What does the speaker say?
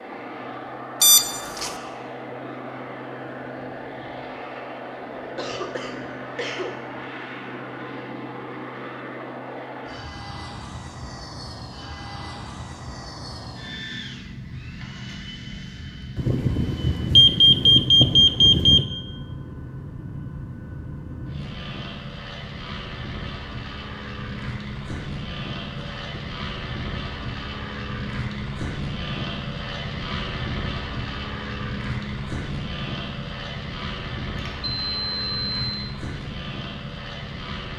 (no speech)